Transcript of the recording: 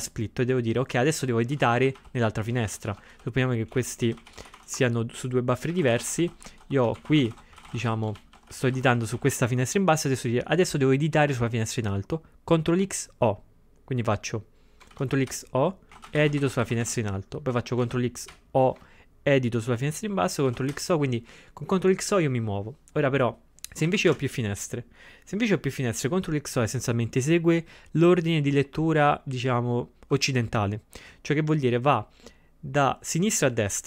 split e devo dire ok, adesso devo editare nell'altra finestra. Supponiamo che questi siano su 2 bufferi diversi. Io qui diciamo sto editando su questa finestra in basso, adesso devo editare sulla finestra in alto. CTRL X O, quindi faccio CTRL X O, edito sulla finestra in alto, poi faccio CTRL X O, edito sulla finestra in basso, CTRL X O, quindi con CTRL X O io mi muovo. Ora però se invece ho più finestre, CTRL X O essenzialmente esegue l'ordine di lettura, diciamo, occidentale. Cioè che vuol dire va da sinistra a destra.